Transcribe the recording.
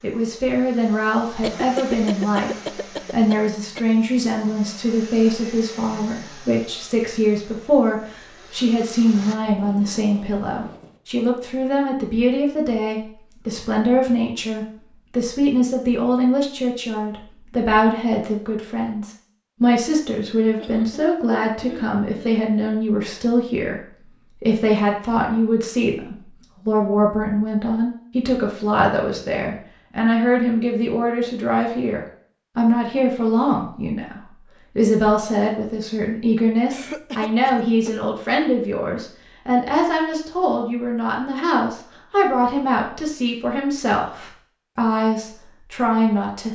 It was fairer than Ralph had ever been in life, and there was a strange resemblance to the face of his father, which, 6 years before, she had seen lying on the same pillow. She looked through them at the beauty of the day, the splendor of nature, the sweetness of the old English churchyard, the bowed heads of good friends. "My sisters would have been so glad to come if they had known you were still here, if they had thought you would see them," Lord Warburton went on. "He took a fly that was there, and I heard him give the order to drive here." "I'm not here for long, you know," Isabel said with a certain eagerness. "I know he's an old friend of yours, and as I was told you were not in the house, I brought him out to see for himself." Eyes trying not to